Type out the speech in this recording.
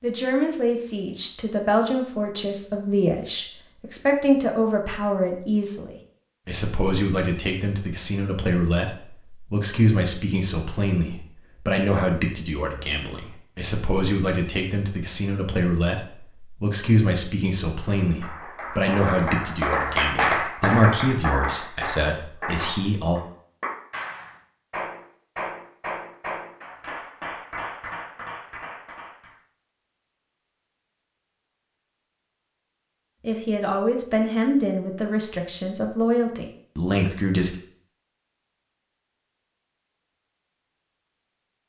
The Germans laid siege to the Belgian fortress of Liège, expecting to overpower it easily. "I suppose you would like to take them to the casino to play roulette? Will excuse my speaking so plainly, but I know how addicted you are to gambling. I suppose you would like to take them to the casino to play roulette? Will excuse my speaking so plainly, but I know how addicted you are to gambling." "That Marquis of yours," I said, "is he all..." If he had always been hemmed in with the restrictions of loyalty. Length grew